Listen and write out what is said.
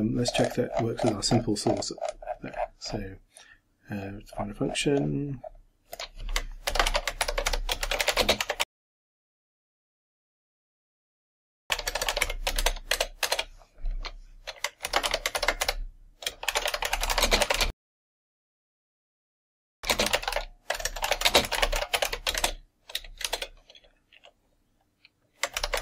Let's check that it works with our simple source there. So define a function.